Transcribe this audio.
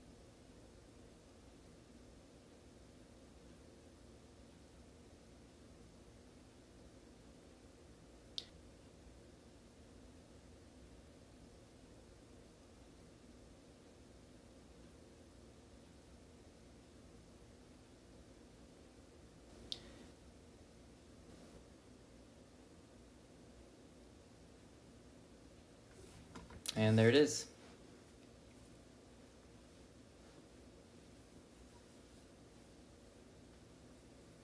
And there it is.